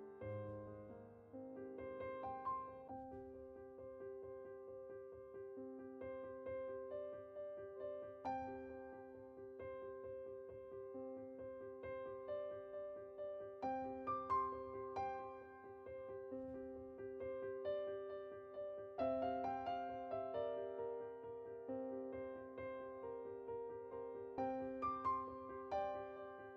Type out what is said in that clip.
(no speech)